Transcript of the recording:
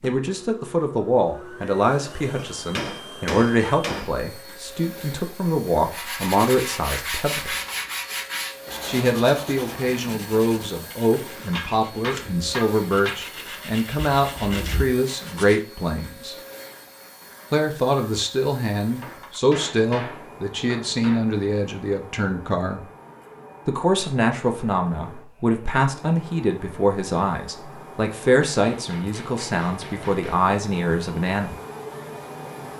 They were just at the foot of the wall, and Elias P. Hutchison, in order to help her play, stooped and took from the wall a moderate-sized pebble. She had left the occasional groves of oak and poplar and silver birch and come out on the treeless great plains. Claire thought of the still hand, so still that she had seen under the edge of the upturned car. The course of natural phenomena would have passed unheeded before his eyes, like fair sights or musical sounds before the eyes and ears of an animal.